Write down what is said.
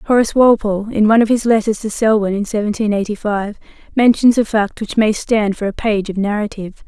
Horace Walpole, in one of his letters to Selwyn in 1785, mentions a fact which may stand for a page of narrative.